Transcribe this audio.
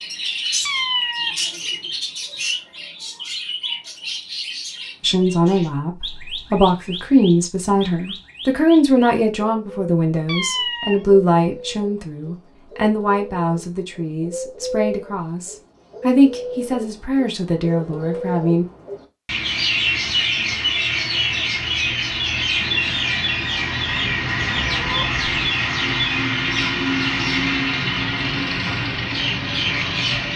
On her lap, a box of creams beside her. The curtains were not yet drawn before the windows, and a blue light shone through, and the white boughs of the trees sprayed across. I think he says his prayers to the dear Lord for having